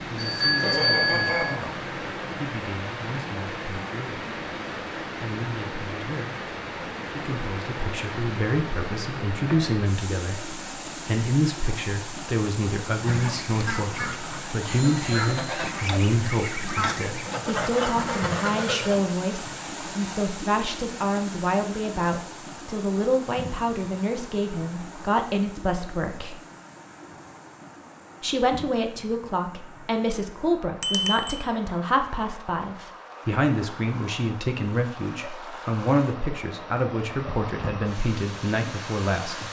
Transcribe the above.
And as soon as we finished eating, he began once more to paint the river. And when he had painted her, he composed a picture for the very purpose of introducing them together. And in this picture there was neither ugliness nor torture, but human feeling and winning hope instead. He still talked in a high, shrill voice, and still thrashed his arms wildly about, till the little white powder the nurse gave him got in its best work. She went away at 2 o'clock, and Mrs. Colebrook was not to come until 5:30. Behind this green where she had taken refuge hung one of the pictures out of which her portrait had been painted the night before last.